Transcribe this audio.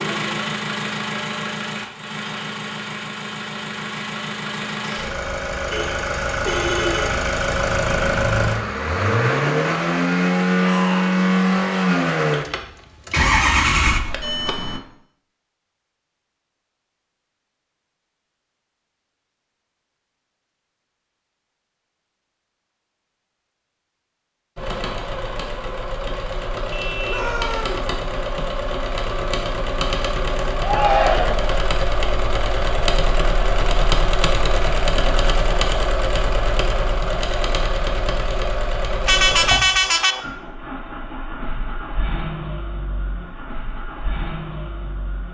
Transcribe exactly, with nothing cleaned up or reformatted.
(no speech)